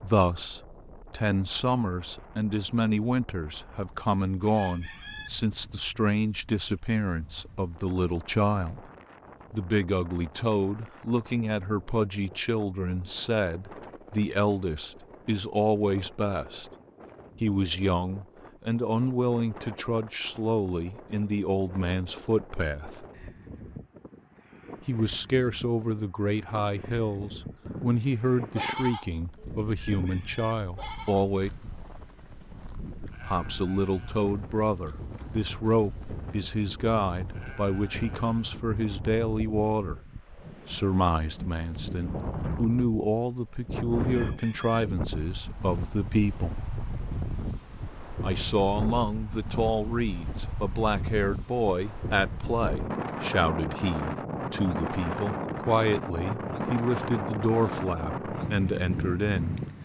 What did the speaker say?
Thus, 10 summers and as many winters have come and gone since the strange disappearance of the little child. The big ugly toad, looking at her pudgy children, said, "The eldest is always best." He was young and unwilling to trudge slowly in the old man's footpath. He was scarce over the great high hills when he heard the shrieking of a human child. Always hops a little toad brother. This rope is his guide by which he comes for his daily water, surmised Manston, who knew all the peculiar contrivances of the people. I saw among the tall reeds a black-haired boy at play, shouted he to the people. Quietly, he lifted the door flap and entered in.